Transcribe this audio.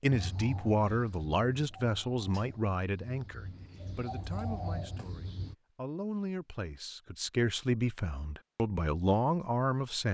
In its deep water, the largest vessels might ride at anchor, but at the time of my story, a lonelier place could scarcely be found, by a long arm of sand.